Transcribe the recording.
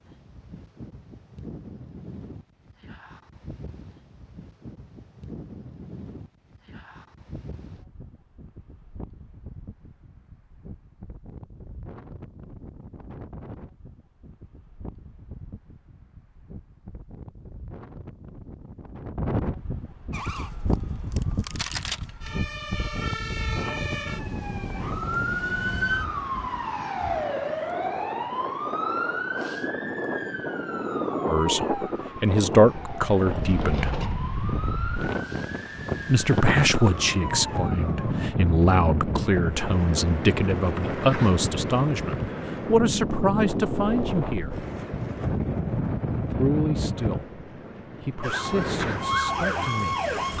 And his dark color deepened. "Mr. Bashwood," she exclaimed, in loud, clear tones indicative of the utmost astonishment. "What a surprise to find you here." Cruelly still, he persists in suspecting me.